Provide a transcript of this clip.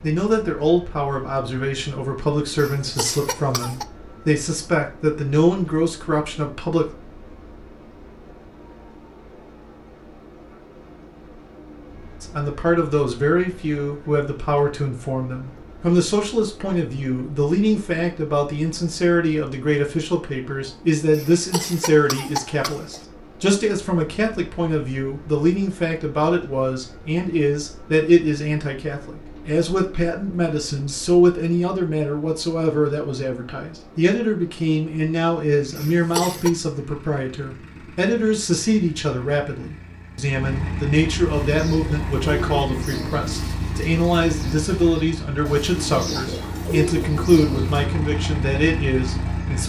They know that their old power of observation over public servants has slipped from them. They suspect that the known gross corruption of public... on the part of those very few who have the power to inform them. From the socialist point of view, the leading fact about the insincerity of the great official papers is that this insincerity is capitalist. Just as from a Catholic point of view, the leading fact about it was, and is, that it is anti-Catholic. As with patent medicines, so with any other matter whatsoever that was advertised. The editor became, and now is, a mere mouthpiece of the proprietor. Editors succeed each other rapidly. Examine the nature of that movement which I call the free press, to analyze the disabilities under which it suffers, and to conclude with my conviction that it is,